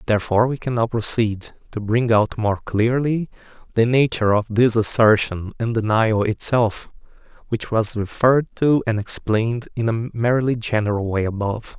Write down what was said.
Therefore, we can now proceed to bring out more clearly the nature of this assertion and denial itself, which was referred to and explained in a merely general way above.